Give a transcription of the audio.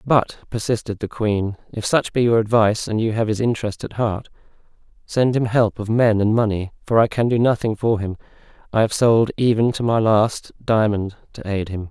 "But," persisted the queen, "if such be your advice, and you have his interest at heart, send him help of men and money, for I can do nothing for him. I have sold even to my last diamond to aid him."